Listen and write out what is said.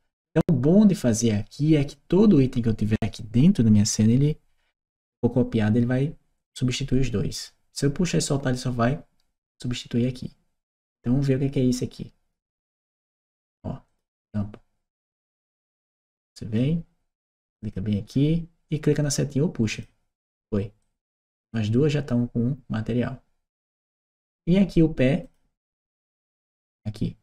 Então, o bom de fazer aqui é que todo item que eu tiver aqui dentro da minha cena, ele for copiado, ele vai substituir os dois. Se eu puxar e soltar, ele só vai substituir aqui. Então, vamos ver o que é isso aqui. Ó, tampa. Você vem, clica bem aqui e clica na setinha ou puxa. Foi. As duas já estão com material. E aqui o pé, aqui.